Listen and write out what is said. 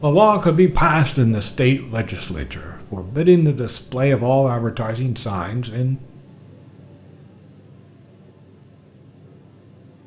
A law could be passed in the state legislature forbidding the display of all advertising signs in